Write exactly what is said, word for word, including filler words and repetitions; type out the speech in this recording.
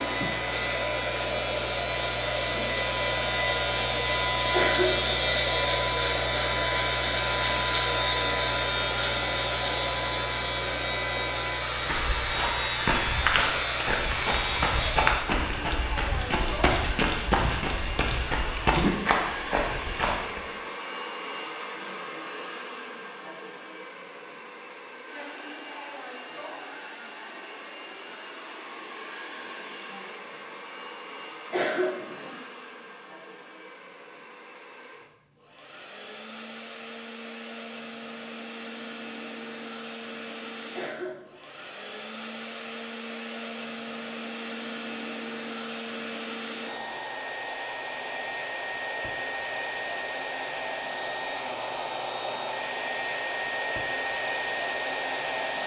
(no speech)